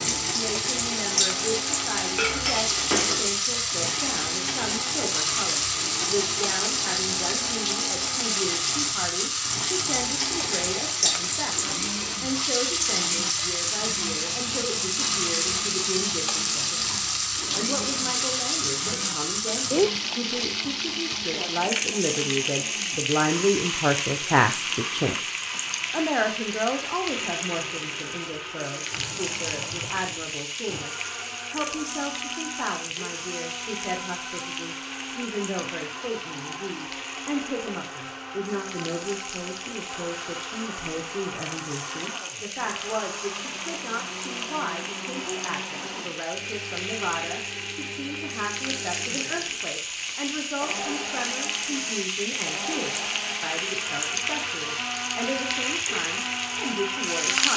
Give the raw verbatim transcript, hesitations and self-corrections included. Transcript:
creating a member of this society possessed the essential step down from silver color, with Down having done duty at previous tea parties, descended to the grade of second best, and so descended year by year until it disappeared into the dim distance of the past. And what was Michael Lanyard but a common dancer? It could be just life and liberty against the blindly impartial tasks of chance. American girls always have more things than English girls, whispered with admirable coolness. Help yourself to some flowers, my dear, she said hospitably, even though very faintly indeed, and take 'em up here. Is not the noblest poetry of prose fiction the poetry of everyday truth? The fact was that she could not see why the simple advent of a relative from Nevada should seem to have the effect of an earthquake and result in tremor, confusion, and fear, society itself especially, and at the same time tended toward a